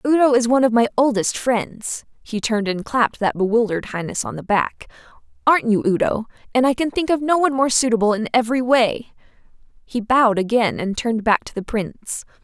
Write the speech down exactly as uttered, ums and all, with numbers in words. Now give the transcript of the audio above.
Udo is one of my oldest friends. He turned and clapped that bewildered highness on the back. Aren't you, Udo? And I can think of no one more suitable in every way. He bowed again and turned back to the prince.